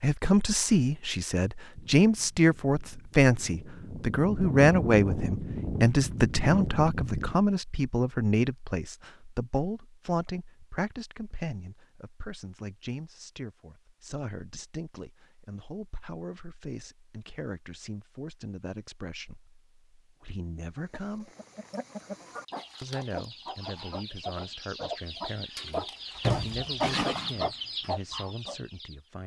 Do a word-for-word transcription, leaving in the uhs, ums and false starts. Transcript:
"I have come to see," she said, "James Steerforth's Fancy, the girl who ran away with him, and is the town talk of the commonest people of her native place, the bold, flaunting, practised companion of persons like James Steerforth." I saw her distinctly, and the whole power of her face and character seemed forced into that expression. Would he never come? As I know, and I believe his honest heart was transparent to me, he never would again in his solemn certainty of finding